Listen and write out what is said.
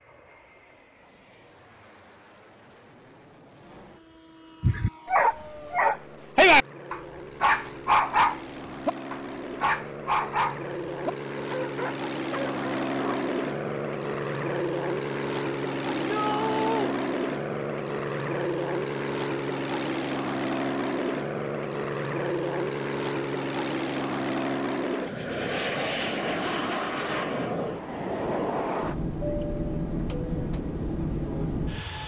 (no speech)